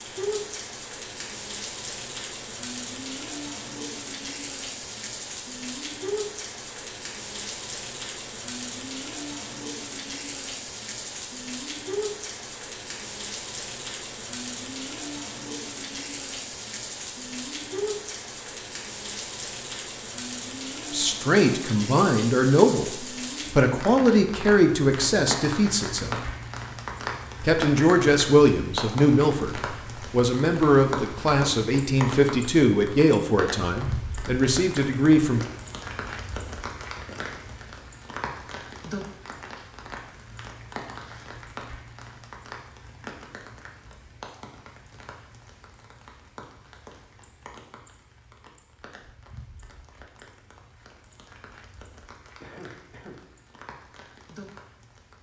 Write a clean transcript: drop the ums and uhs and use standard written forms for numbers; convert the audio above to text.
Straight combined are noble, but a quality carried to excess defeats itself. Captain George S. Williams of New Milford was a member of the class of 1852 at Yale for a time and received a degree from